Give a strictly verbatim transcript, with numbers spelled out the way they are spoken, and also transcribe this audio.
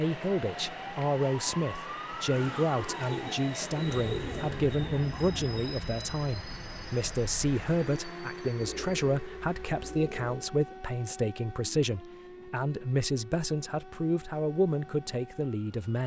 A. Hilditch, R O Smith, J. Grout and G. Standring had given ungrudgingly of their time. Mister C. Herbert, acting as treasurer, had kept the accounts with painstaking precision, and Missus Besant had proved how a woman could take the lead of men.